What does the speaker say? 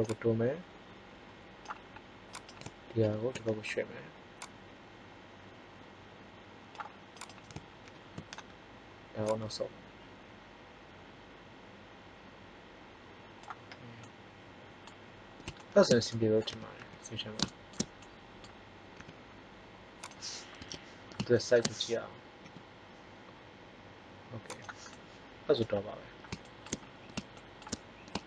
ကိုတိုးမယ်ဒီဟာကိုဒီဘက်ကိုရွှေ့မယ်ဒါကိုနောက်ဆုံးthat's a simple way to manage situation the site is here okay that's what about it